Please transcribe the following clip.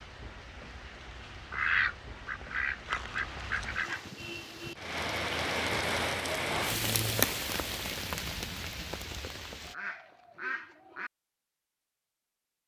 (no speech)